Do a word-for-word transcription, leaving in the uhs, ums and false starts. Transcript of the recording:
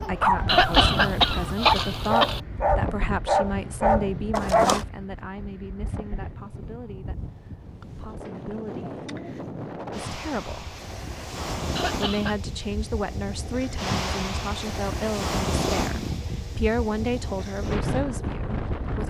I cannot propose to her at present, but the thought that perhaps she might someday be my wife and that I may be missing that possibility, that possibility, is terrible. When they had to change the wet nurse three times and Natasha fell ill from despair, Pierre one day told her of Rousseau's view. With